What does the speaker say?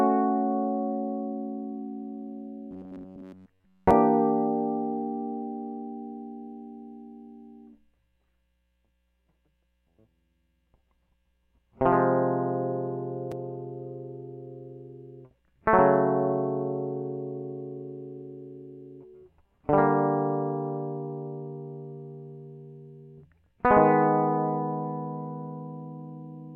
(no speech)